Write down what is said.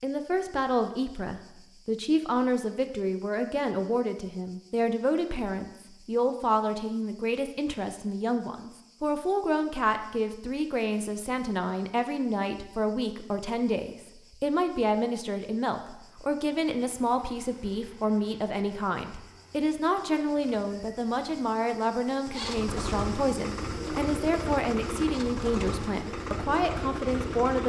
In the first battle of Ypres, the chief honors of victory were again awarded to him. They are devoted parents, the old father taking the greatest interest in the young ones. For a full-grown cat, give 3 grains of santonine every night for a week or 10 days. It might be administered in milk, or given in a small piece of beef or meat of any kind. It is not generally known that the much-admired laburnum contains a strong poison, and is therefore an exceedingly dangerous plant. A quiet confidence born of the